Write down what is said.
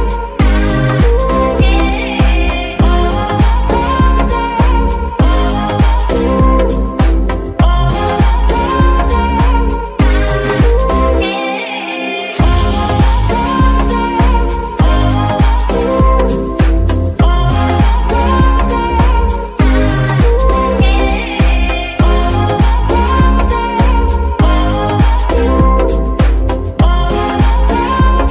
(no speech)